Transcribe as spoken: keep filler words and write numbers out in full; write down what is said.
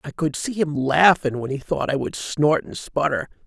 I could see him laughing when he thought I would snort and sputter.